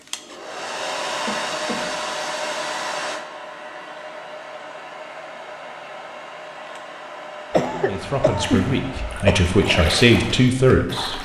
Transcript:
3 throppence per week, out of which I saved 2/3.